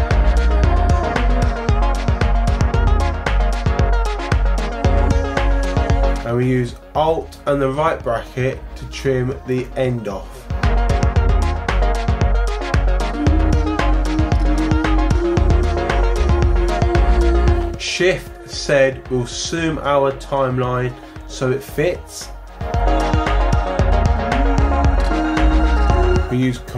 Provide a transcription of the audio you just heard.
And we use Alt and the right bracket to trim the end off. Shift Z will zoom our timeline so it fits. We use